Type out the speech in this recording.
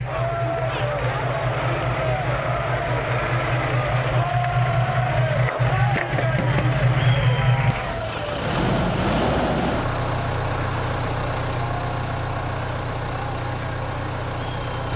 (no speech)